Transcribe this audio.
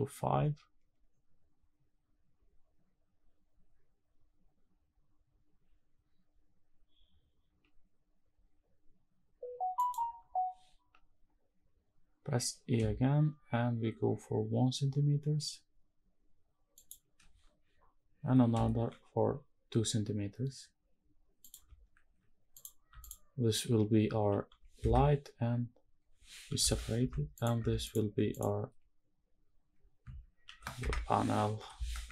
to 5. Press A again and we go for 1 centimeters and another for 2 centimeters. This will be our light and we separate it, and this will be our panel.